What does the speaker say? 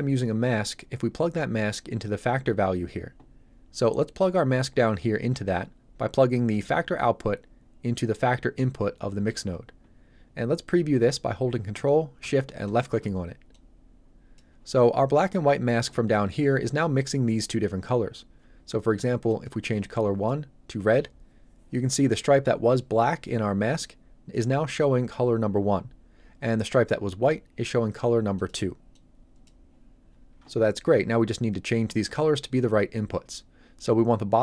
I'm using a mask, if we plug that mask into the factor value here. So let's plug our mask down here into that by plugging the factor output into the factor input of the mix node. And let's preview this by holding Control, Shift, and left clicking on it. So our black and white mask from down here is now mixing these two different colors. So for example, if we change color 1 to red, you can see the stripe that was black in our mask is now showing color number 1. And the stripe that was white is showing color number 2. So that's great. Now we just need to change these colors to be the right inputs. So we want the bottom